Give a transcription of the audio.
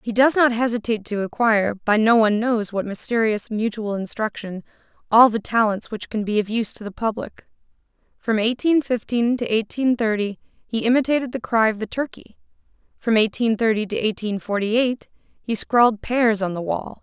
He does not hesitate to acquire, by no one knows what mysterious mutual instruction, all the talents which can be of use to the public. From 1815 to 1830, he imitated the cry of the turkey. From 1830 to 1848, he scrawled pears on the wall.